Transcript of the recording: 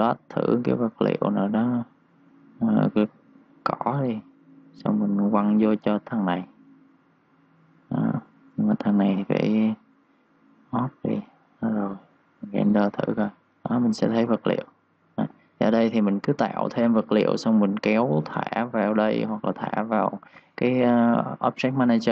lót thử cái vật liệu nào đó, cái cỏ đi, xong mình quăng vô cho thằng này. Đó. Nhưng mà thằng này thì phải hot đi. Đó rồi render thử coi. Đó, mình sẽ thấy vật liệu. Ở đây thì mình cứ tạo thêm vật liệu xong mình kéo thả vào đây hoặc là thả vào cái Object Manager